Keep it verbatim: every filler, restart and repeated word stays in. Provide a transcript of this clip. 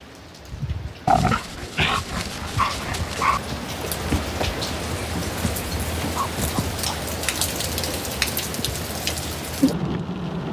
(no speech)